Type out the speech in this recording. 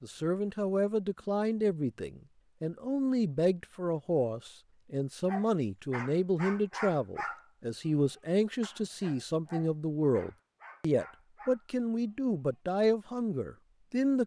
The servant, however, declined everything, and only begged for a horse and some money to enable him to travel, as he was anxious to see something of the world. Yet, what can we do but die of hunger? Then the